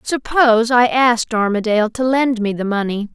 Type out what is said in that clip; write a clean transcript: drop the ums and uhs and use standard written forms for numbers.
Suppose I asked Armadale to lend me the money.